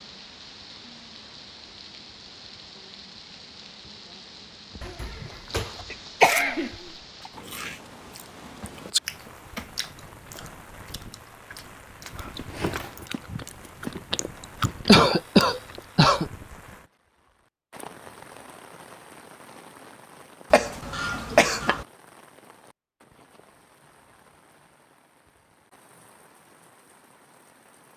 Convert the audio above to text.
(no speech)